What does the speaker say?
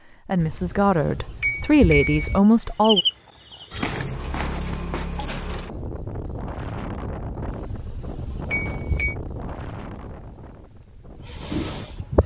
and Mrs. Goddard, 3 ladies almost always.